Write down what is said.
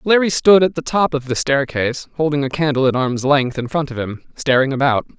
Larry stood at the top of the staircase, holding a candle at arm's length in front of him, staring about.